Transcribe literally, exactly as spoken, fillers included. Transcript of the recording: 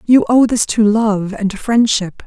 You owe this to love and to friendship.